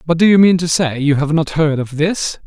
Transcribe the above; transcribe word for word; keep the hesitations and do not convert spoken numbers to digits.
What do you mean to say you have not heard of this?